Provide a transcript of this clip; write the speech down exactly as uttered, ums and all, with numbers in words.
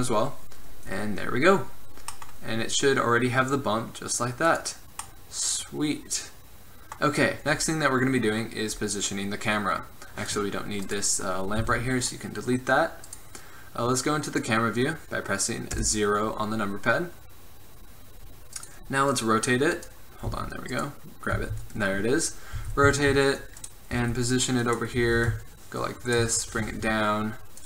as well. And there we go. And it should already have the bump just like that. Sweet. Okay, next thing that we're going to be doing is positioning the camera. Actually, we don't need this uh, lamp right here, so you can delete that. Uh, let's go into the camera view by pressing zero on the number pad. Now let's rotate it. Hold on, there we go. Grab it. There it is. Rotate it and position it over here. Go like this, bring it down,